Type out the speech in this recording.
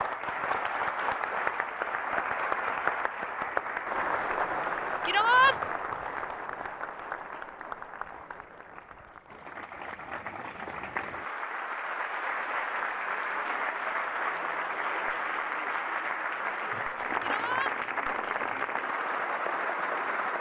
Get off!